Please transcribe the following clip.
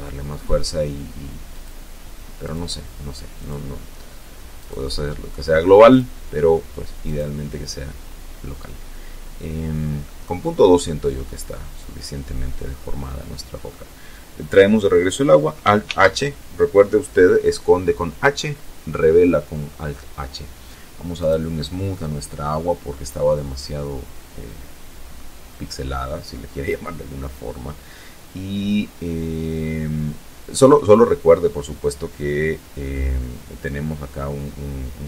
darle más fuerza pero no sé, no puedo hacer lo que sea global, pero pues idealmente que sea local. Con punto 2 siento yo que está suficientemente deformada nuestra roca. Traemos de regreso el agua, Alt H, recuerde usted, esconde con H, revela con Alt H. Vamos a darle un smooth a nuestra agua porque estaba demasiado pixelada, si le quiere llamar de alguna forma. Y solo recuerde, por supuesto, que tenemos acá un